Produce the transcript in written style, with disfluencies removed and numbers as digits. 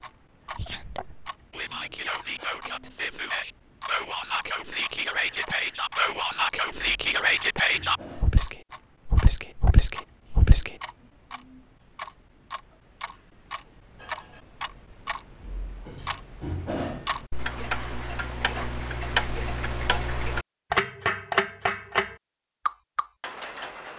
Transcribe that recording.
(no speech)